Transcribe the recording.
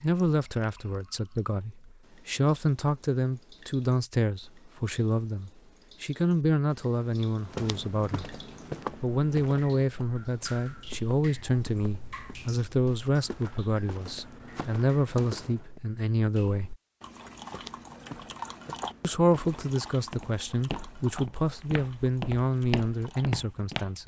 He never left her afterwards, said Peggy. She often talked to them two downstairs, for she loved them. She couldn't bear not to love anyone who was about her. But when they went away from her bedside, she always turned to me, as if there was rest where Peggy was, and never fell asleep in any other way. It was sorrowful to discuss the question, which would possibly have been beyond me under any circumstances.